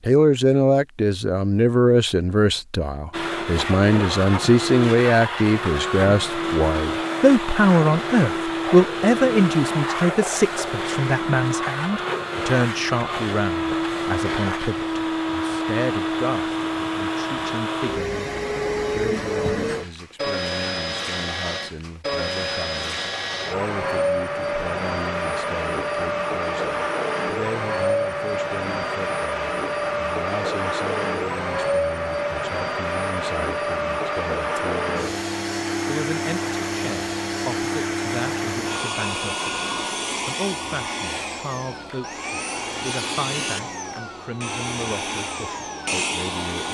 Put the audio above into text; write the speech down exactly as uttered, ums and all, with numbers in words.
Taylor's intellect is omnivorous and versatile. His mind is unceasingly active, his grasp wide. No power on earth will ever induce me to take a sixpence from that man's hand. He turned sharply round, as upon a pivot, and stared aghast at the retreating figure. Carried on his experiment in stony huts and level fires, all with the view to prolonging the stay of Cape Crozet. Today had had our first game of football, and harassing several buildings sprang up, which helped me alongside to extend it through the road. There was an empty chair opposite to that in which the banker sat, an old-fashioned carved oak chair with a high back and crimson morocco cushion.